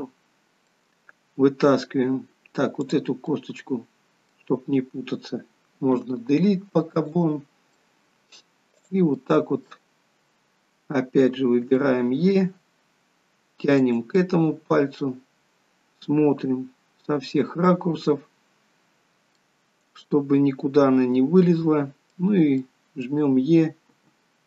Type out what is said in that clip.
вытаскиваем. Так, вот эту косточку, чтобы не путаться, можно делить пока будем. И вот так вот опять же выбираем Е, тянем к этому пальцу, смотрим со всех ракурсов, чтобы никуда она не вылезла. Ну и жмем Е